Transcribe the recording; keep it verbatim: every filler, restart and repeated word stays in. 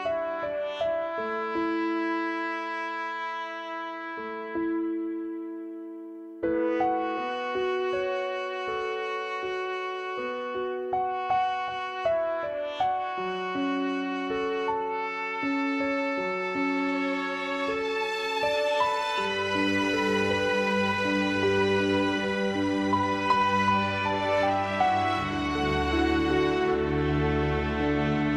(no speech)